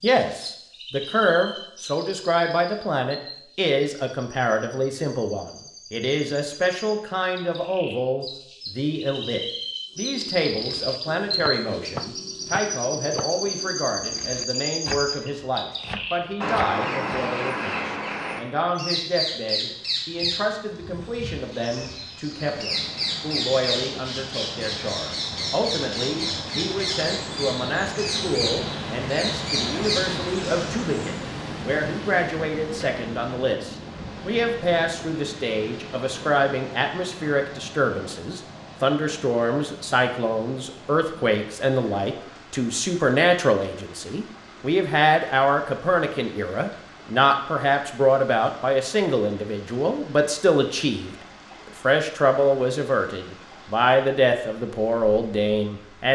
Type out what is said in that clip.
Yes, the curve, so described by the planet, is a comparatively simple one. It is a special kind of oval, the ellipse. These tables of planetary motion, Tycho had always regarded as the main work of his life, but he died before they were finished, and on his deathbed, he entrusted the completion of them to Kepler, who loyally undertook their charge. Ultimately, he was sent to a monastic school and thence to the University of Tübingen, where he graduated second on the list. We have passed through the stage of ascribing atmospheric disturbances, thunderstorms, cyclones, earthquakes, and the like, to supernatural agency. We have had our Copernican era, not perhaps brought about by a single individual, but still achieved. Fresh trouble was averted by the death of the poor old Dane,